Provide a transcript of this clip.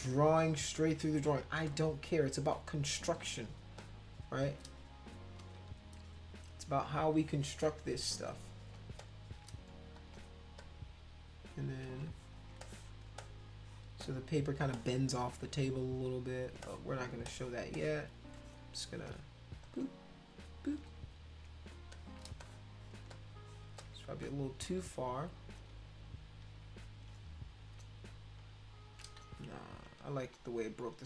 drawing straight through the drawing. I don't care. It's about construction, right? It's about how we construct this stuff. And then, so the paper kind of bends off the table a little bit. Oh, we're not going to show that yet. I'm just going to boop, boop. It's probably a little too far. Nah, I like the way it broke the